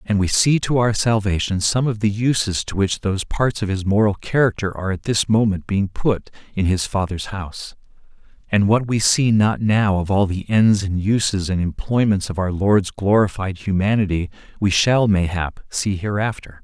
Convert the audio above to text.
and we see to our salvation some of the uses to which those parts of his moral character are at this moment being put in his Father's house. And what we see not now of all the ends and uses and employments of our Lord's glorified humanity, we shall mayhap see hereafter.